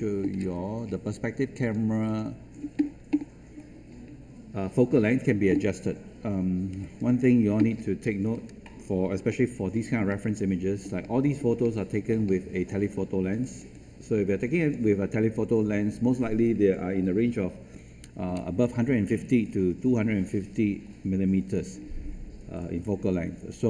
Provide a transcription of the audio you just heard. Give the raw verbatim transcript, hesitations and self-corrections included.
show you the perspective camera uh, focal length can be adjusted. Um, one thing you all need to take note for, especially for these kind of reference images, like all these photos are taken with a telephoto lens. So if you're taking it with a telephoto lens, most likely they are in the range of uh, above one hundred fifty to two hundred fifty millimeters uh, in focal length. So